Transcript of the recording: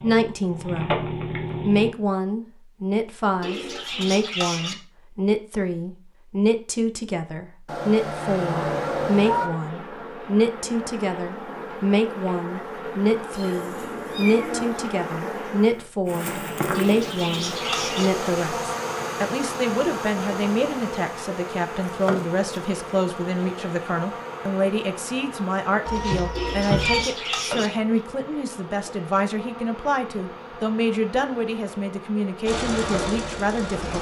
19th row. Make 1, knit 5, make 1, knit 3, knit 2 together, knit 4, make 1, knit 2 together, make 1, knit 3, knit 2 together, knit 4, make 1, knit the rest. At least they would have been had they made an attack, said the captain, throwing the rest of his clothes within reach of the colonel. The lady exceeds my art to heal, and I take it Sir Henry Clinton is the best advisor he can apply to, though Major Dunwoody has made the communication with his leech rather difficult.